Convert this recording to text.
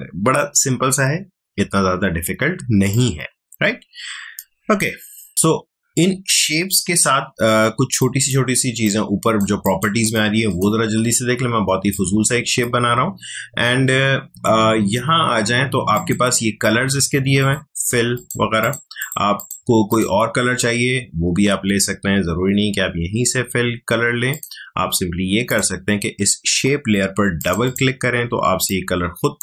बड़ा सिंपल सा है, इतना ज्यादा डिफिकल्ट नहीं है, राइट? ओके, सो इन शेप्स के साथ कुछ छोटी सी चीजें ऊपर जो प्रॉपर्टीज में आ रही है वो जरा जल्दी से देख ले। मैं बहुत ही फजूल सा एक शेप बना रहा हूं एंड यहाँ आ जाएं तो आपके पास ये कलर्स इसके दिए हुए हैं, फिल वगैरह। आपको कोई और कलर चाहिए वो भी आप ले सकते हैं, जरूरी नहीं कि आप यहीं से फिल कलर लें। आप सिंपली ये कर सकते हैं कि इस शेप लेयर पर डबल क्लिक करें तो आपसे ये कलर खुद